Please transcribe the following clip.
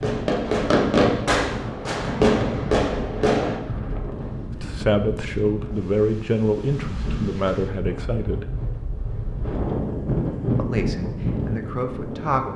Sabbath showed the very general interest the matter had excited. Listen, and the Crowfoot toggle